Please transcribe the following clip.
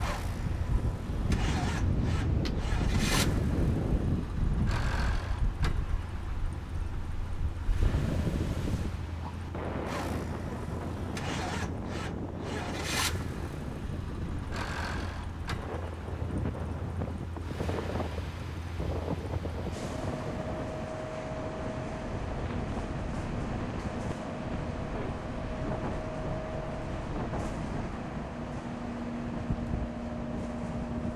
(no speech)